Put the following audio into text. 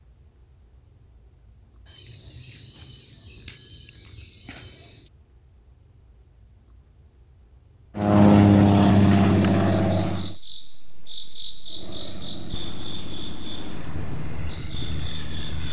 (no speech)